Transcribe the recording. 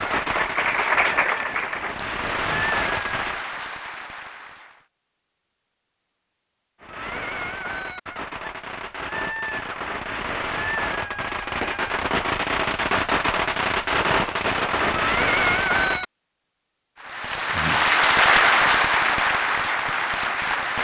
(no speech)